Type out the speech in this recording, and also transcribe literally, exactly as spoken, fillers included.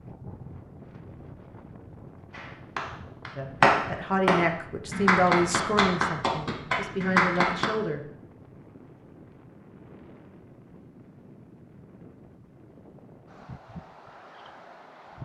That, that haughty neck, which seemed always scorning something, just behind her left shoulder.